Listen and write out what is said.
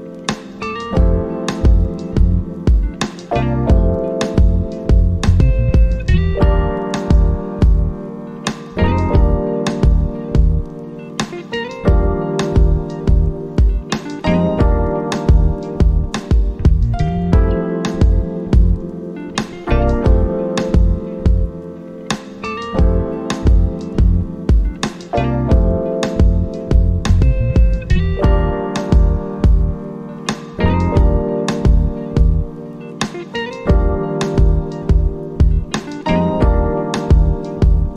(no speech)